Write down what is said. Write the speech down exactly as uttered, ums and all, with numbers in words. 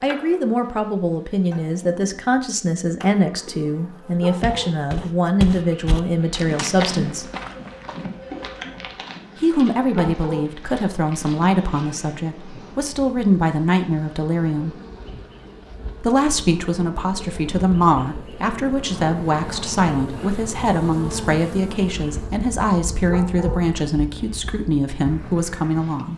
I agree the more probable opinion is that this consciousness is annexed to, and the affection of, one individual immaterial substance. He whom everybody believed could have thrown some light upon the subject was still ridden by the nightmare of delirium. The last speech was an apostrophe to the Ma, after which Zeb waxed silent, with his head among the spray of the acacias and his eyes peering through the branches in acute scrutiny of him who was coming along.